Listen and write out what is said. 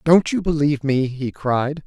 "Don't you believe me?" he cried.